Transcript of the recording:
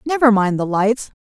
Never mind the lights.